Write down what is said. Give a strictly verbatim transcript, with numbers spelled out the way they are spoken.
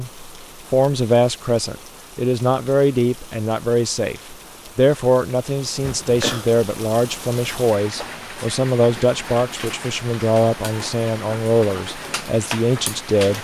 forms a vast crescent. It is not very deep and not very safe. Therefore, nothing is seen stationed there but large Flemish hoys, or some of those Dutch barks which fishermen draw up on the sand on rollers, as the ancients did,